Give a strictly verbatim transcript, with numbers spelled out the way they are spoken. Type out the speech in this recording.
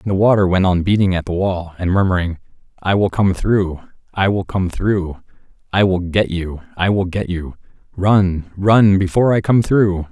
The water went on beating at the wall and murmuring, "I will come through, I will come through, I will get you, I will get you. Run, run before I come through."